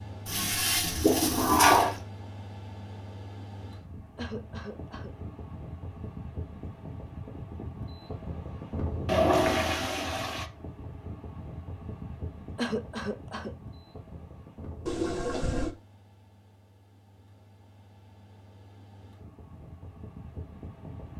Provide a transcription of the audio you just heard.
(no speech)